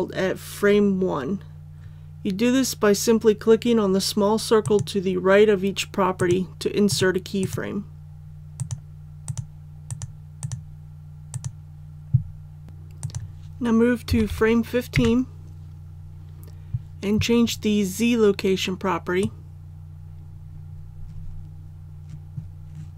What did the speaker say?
at frame 1. You do this by simply clicking on the small circle to the right of each property to insert a keyframe. Now move to frame 15 and change the Z location property